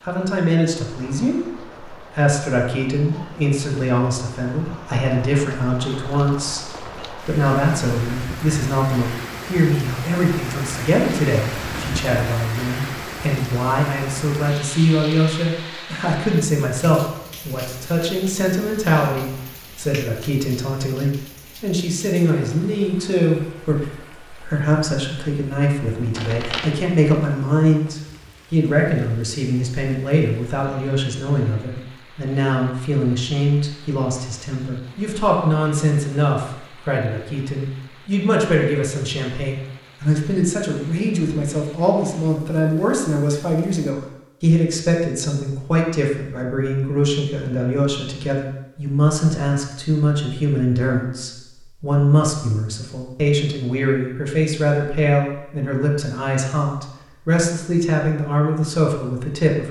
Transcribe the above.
Haven't I managed to please you? Asked Rakitin, instantly almost offended. I had a different object once, but now that's over. This is not the moment. Hear me out. Everything comes together today, she chatted on again. And why I am so glad to see you, Alyosha? I couldn't say myself. What touching sentimentality, said Rakitin tauntingly. And she's sitting on his knee, too. Or perhaps I should take a knife with me today. I can't make up my mind. He had reckoned on receiving his payment later without Alyosha's knowing of it. And now, feeling ashamed, he lost his temper. You've talked nonsense enough, cried Rakitin. You'd much better give us some champagne. And I've been in such a rage with myself all this month that I'm worse than I was 5 years ago. He had expected something quite different by bringing Grushenka and Alyosha together. You mustn't ask too much of human endurance. One must be merciful, patient and weary, her face rather pale, and her lips and eyes hot, restlessly tapping the arm of the sofa with the tip of